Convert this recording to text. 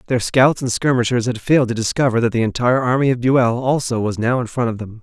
Their scouts and skirmishers had failed to discover that the entire army of Buell also was now in front of them.